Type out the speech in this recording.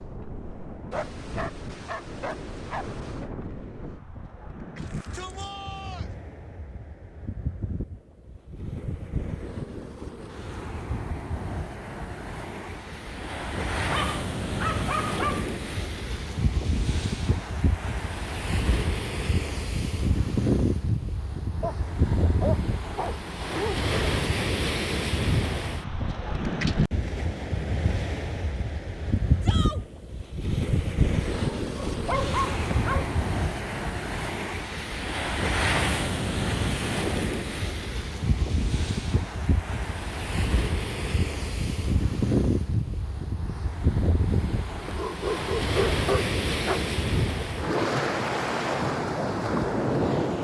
(no speech)